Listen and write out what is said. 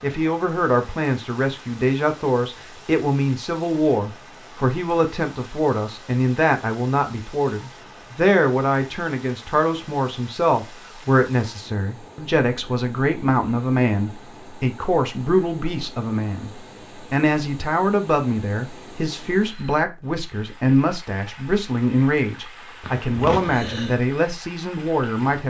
If he overheard our plans to rescue Dejah Thoris, it will mean civil war, for he will attempt to thwart us, and in that I will not be thwarted. There would I turn against Tardos Mors himself, were it necessary. Vercingetorix was a great mountain of a man, a coarse, brutal beast of a man, and as he towered above me there, his fierce black whiskers and moustache bristling in rage, I can well imagine that a less seasoned warrior might